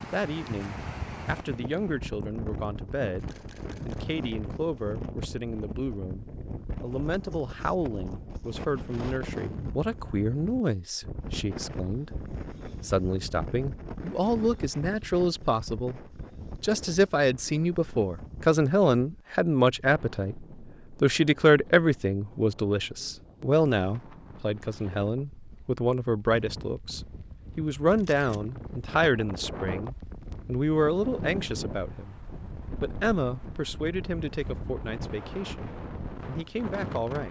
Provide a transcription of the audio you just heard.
That evening, after the younger children were gone to bed, and Katy and Clover were sitting in the blue room, a lamentable howling was heard from the nursery. "What a queer noise!" she exclaimed, suddenly stopping. "You all look as natural as possible, just as if I had seen you before." Cousin Helen hadn't much appetite, though she declared everything was delicious. "Well now," replied Cousin Helen, with one of her brightest looks, "he was run down and tired in the spring, and we were a little anxious about him. But Emma persuaded him to take a fortnight's vacation, and he came back all right."